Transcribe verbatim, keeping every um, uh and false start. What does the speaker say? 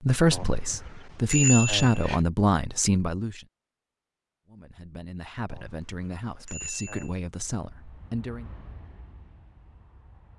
The first place, the female shadow on the blind seen by Lucian. The woman had been in the habit of entering the house by the secret way of the cellar, and during